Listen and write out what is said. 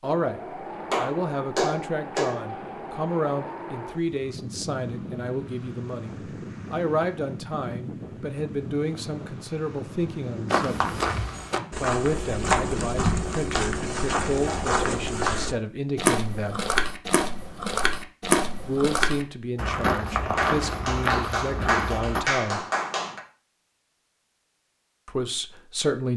All right, I will have a contract drawn. Come around in 3 days and sign it, and I will give you the money. I arrived on time, but had been doing some considerable thinking on the subject. While with them, I devised a printer with bold quotations instead of indicating them. Gould seemed to be in charge, Fisk being the executive downtown. 'Twas certainly